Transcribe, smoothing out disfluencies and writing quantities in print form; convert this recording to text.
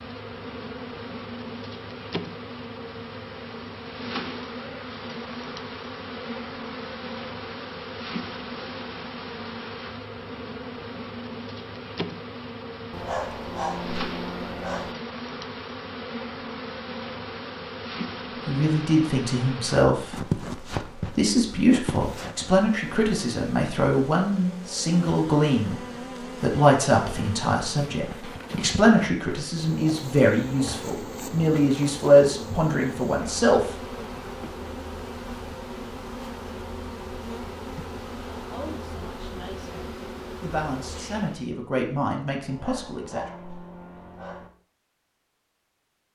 He really did think to himself, "This is beautiful. Explanatory criticism may throw one single gleam that lights up the entire subject. Explanatory criticism is very useful, nearly as useful as pondering for oneself." The balanced sanity of a great mind makes impossible exaggeration.